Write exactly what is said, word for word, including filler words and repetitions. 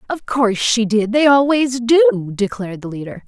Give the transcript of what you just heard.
"Of course she did. They always do," declared the leader.